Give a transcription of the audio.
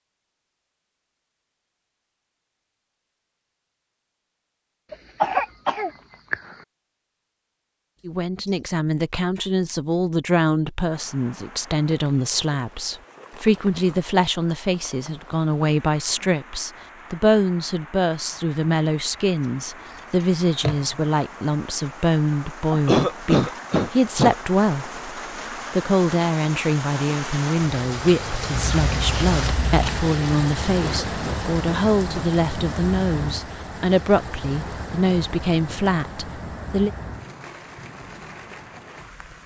He went and examined the countenance of all the drowned persons extended on the slabs. Frequently the flesh on the faces had gone away by strips, the bones had burst through the mellow skins, the visages were like lumps of boned, boiled beef. He had slept well. The cold air entering by the open window whipped his sluggish blood, yet falling on the face, bored a hole to the left of the nose, and abruptly the nose became flat, the